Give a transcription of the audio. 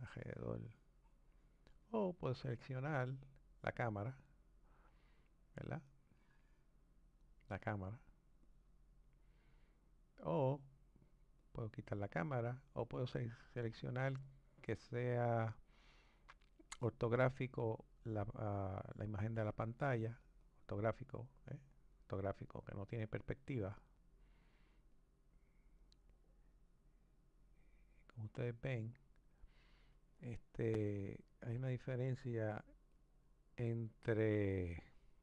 alrededor. O puedo seleccionar la cámara, ¿verdad? La cámara. O puedo quitar la cámara, o puedo seleccionar que sea ortográfico la imagen de la pantalla, ortográfico, ortográfico, que no tiene perspectiva. Como ustedes ven, hay una diferencia entre